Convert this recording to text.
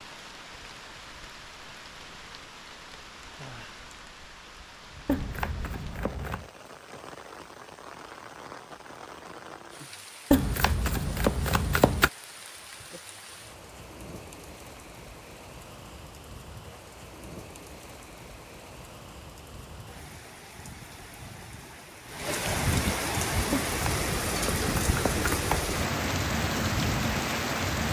(no speech)